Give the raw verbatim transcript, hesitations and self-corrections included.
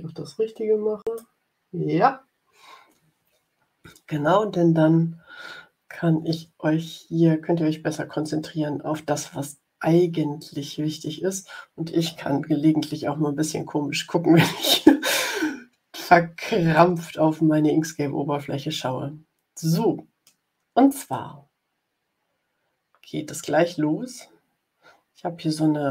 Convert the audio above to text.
noch das Richtige machen. Ja. Genau, denn dann kann ich euch hier, könnt ihr euch besser konzentrieren auf das, was eigentlich wichtig ist. Und ich kann gelegentlich auch mal ein bisschen komisch gucken, wenn ich verkrampft auf meine Inkscape-Oberfläche schaue. So, und zwar geht es gleich los. Ich habe hier so eine